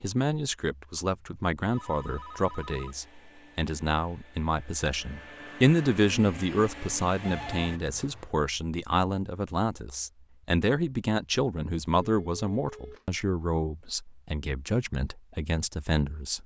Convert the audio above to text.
His manuscript was left with my grandfather, Dropides, and is now in my possession. In the division of the earth Poseidon obtained as his portion the island of Atlantis, and there he begat children whose mother was a mortal, azure robes, and gave judgment against offenders.